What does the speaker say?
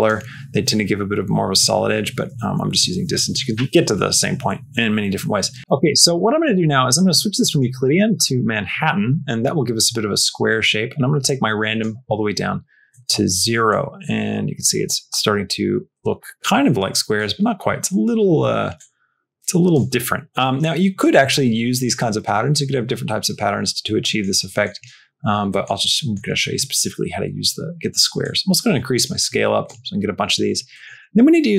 They tend to give a bit of more of a solid edge, but I'm just using distance. You can get to the same point in many different ways. Okay, so what I'm going to do now is I'm going to switch this from Euclidean to Manhattan, and that will give us a bit of a square shape. And I'm going to take my random all the way down to 0. And you can see it's starting to look kind of like squares, but not quite. It's a little different. Now, you could actually use these kinds of patterns. You could have different types of patterns to achieve this effect. But I'm going to show you specifically how to get the squares. I'm also going to increase my scale up so I can get a bunch of these. Then we need to use